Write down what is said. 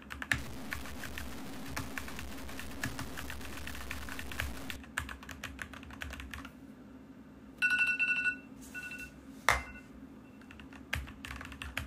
(no speech)